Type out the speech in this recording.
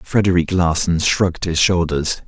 Frederick Larsen shrugged his shoulders.